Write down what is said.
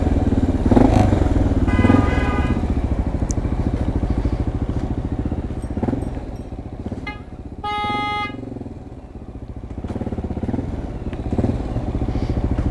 (no speech)